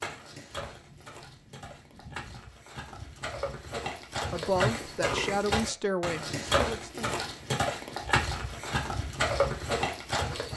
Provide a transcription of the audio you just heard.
above that shadowy stairway.